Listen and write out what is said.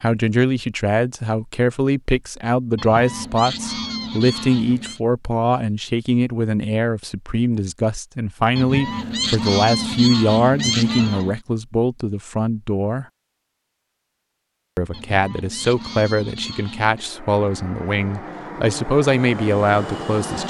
how gingerly she treads, how carefully picks out the driest spots, lifting each forepaw and shaking it with an air of supreme disgust, and finally, for the last few yards, making a reckless bolt to the front door. Of a cat that is so clever that she can catch swallows on the wing. I suppose I may be allowed to close this